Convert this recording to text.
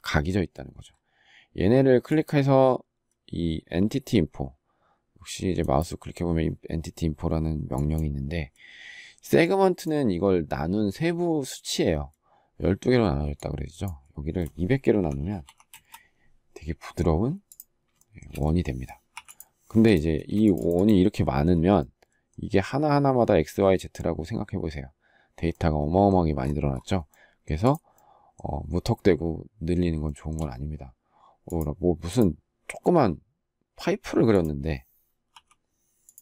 각이져 있다는 거죠. 얘네를 클릭해서 이 entity info, 혹시 이제 마우스 클릭해보면 entity info라는 명령이 있는데, 세그먼트는 이걸 나눈 세부 수치예요. 12개로 나눠졌다 그러죠. 여기를 200개로 나누면 되게 부드러운 원이 됩니다. 근데 이제 이 원이 이렇게 많으면 이게 하나하나마다 XYZ라고 생각해 보세요. 데이터가 어마어마하게 많이 늘어났죠. 그래서 무턱대고 늘리는 건 좋은 건 아닙니다. 뭐 무슨 조그만 파이프를 그렸는데